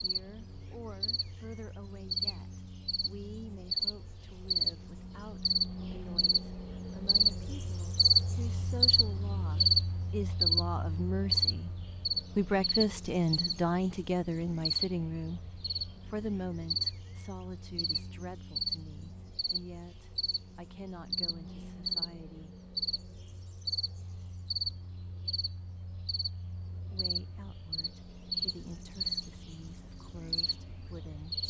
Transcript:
here or further away yet, we may hope to live without the noise among a people whose social law is the law of mercy. We breakfast and dine together in my sitting room. For the moment, solitude is dreadful to me, and yet I cannot go into society. Way outward to the interstices of closed wooden